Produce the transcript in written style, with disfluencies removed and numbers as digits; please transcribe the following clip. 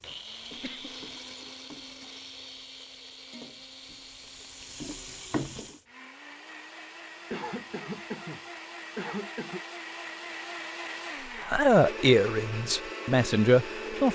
Earrings. Messenger.